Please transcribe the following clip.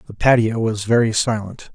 The patio was very silent.